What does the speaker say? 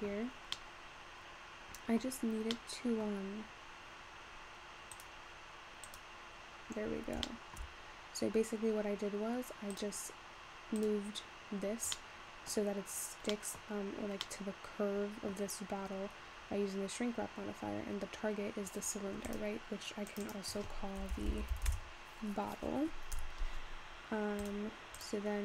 here. I just needed to, there we go. So basically what I did was I just moved this so that it sticks like to the curve of this bottle by using the shrink wrap modifier, and the target is the cylinder, right, which I can also call the bottle. So then